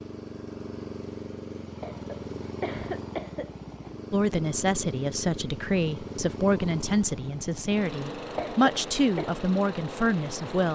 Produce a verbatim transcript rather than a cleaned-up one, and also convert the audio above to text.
Explore the necessity of such a decree, of Morgan intensity and sincerity, much too of the Morgan firmness of will.